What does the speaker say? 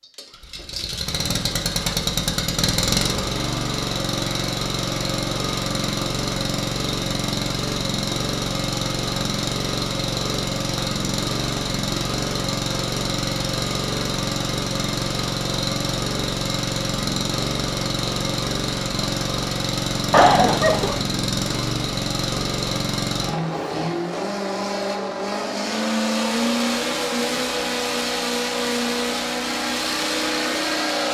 (no speech)